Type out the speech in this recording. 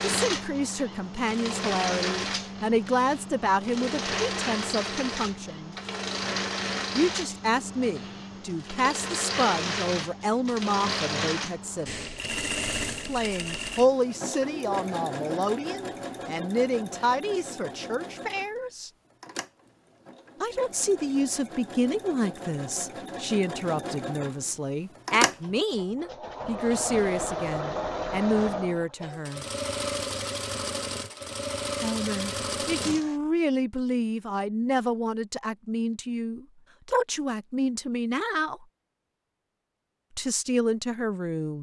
This increased her companion's hilarity, and he glanced about him with a pretense of compunction. You just asked me to pass the sponge over Elmer Moffat of Apex City. Playing Holy City on the melodeon and knitting tidies for church fairs? I don't see the use of beginning like this, she interrupted nervously. Act mean? He grew serious again and moved nearer to her. Elmer, did you really believe I never wanted to act mean to you? Don't you act mean to me now. To steal into her room,